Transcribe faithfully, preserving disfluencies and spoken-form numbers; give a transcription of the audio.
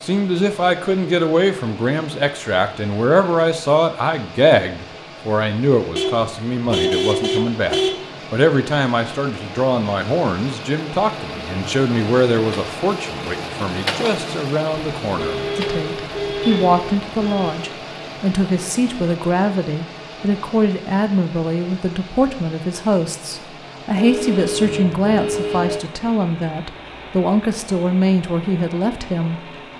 It seemed as if I couldn't get away from Graham's extract, and wherever I saw it, I gagged, for I knew it was costing me money that wasn't coming back. But every time I started to draw on my horns, Jim talked to me and showed me where there was a fortune waiting for me just around the corner. He walked into the lodge and took his seat with a gravity that accorded admirably with the deportment of his hosts. A hasty but searching glance sufficed to tell him that, though Uncas still remained where he had left him,